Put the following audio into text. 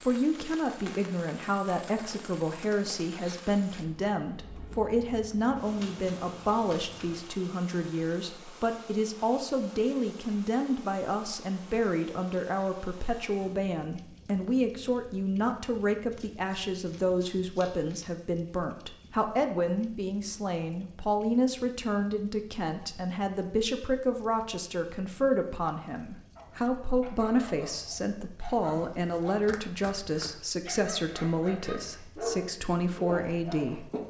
For you cannot be ignorant how that execrable heresy has been condemned, for it has not only been abolished these 200 years, but it is also daily condemned by us and buried under our perpetual ban. And we exhort you not to rake up the ashes of those whose weapons have been burnt. How Edwin being slain, Paulinus returned into Kent and had the bishopric of Rochester conferred upon him. How Pope Boniface sent the pall and a letter to Justus, successor to Mellitus, 624 A.D.